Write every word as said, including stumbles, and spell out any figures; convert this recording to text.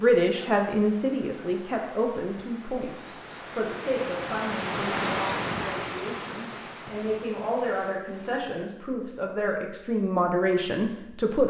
British have insidiously kept open two points for the sake of finding and making all their other concessions proofs of their extreme moderation to put